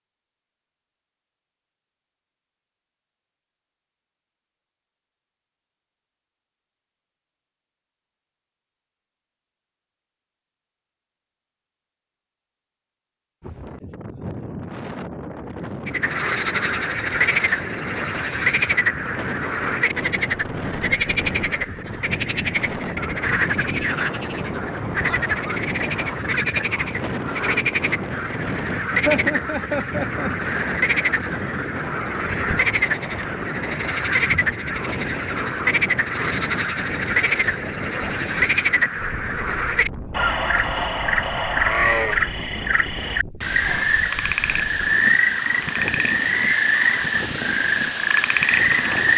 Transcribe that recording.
(no speech)